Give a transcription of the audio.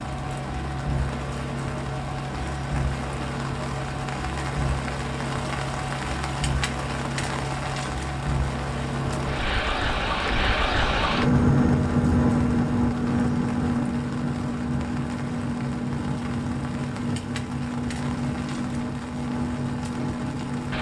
(no speech)